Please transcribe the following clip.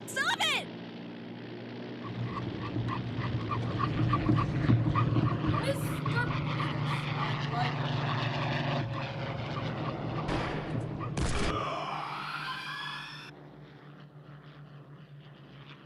Stop it!